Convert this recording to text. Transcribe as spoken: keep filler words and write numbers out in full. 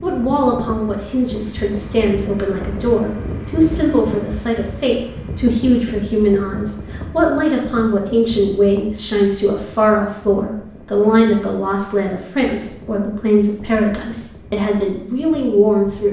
What wall upon what hinges turned stance open like a door? Too simple for the sight of faith, too huge for human eyes. What light upon what ancient ways shines to a far-off floor? The line of the lost land of France, or the plains of paradise? It had been really worn through.